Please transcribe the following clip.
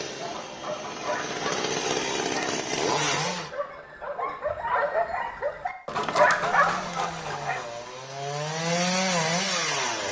(no speech)